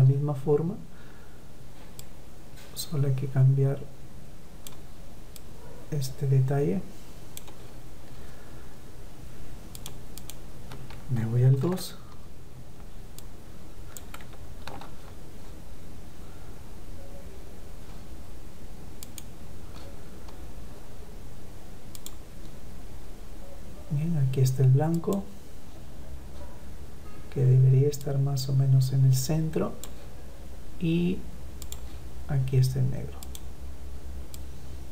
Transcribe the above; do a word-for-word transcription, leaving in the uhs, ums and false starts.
la misma forma, solo hay que cambiar este detalle. Me voy al dos, bien, aquí está el blanco, que debería estar más o menos en el centro, y aquí está el negro.